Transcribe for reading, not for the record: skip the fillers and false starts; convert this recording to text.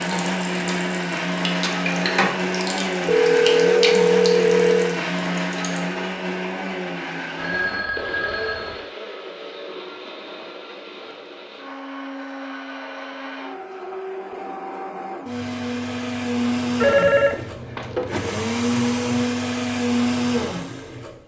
(no speech)